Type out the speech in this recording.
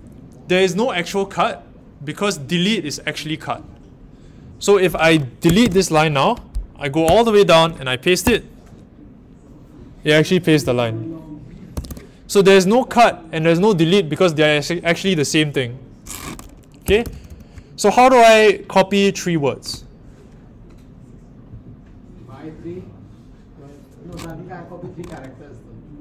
there is no actual cut because delete is actually cut. So if I delete this line now, I go all the way down and I paste it, it actually pastes the line. So there's no cut and there's no delete because they are actually the same thing. Okay? So how do I copy 3 words? Divide 3? No, I think I copy 3 characters.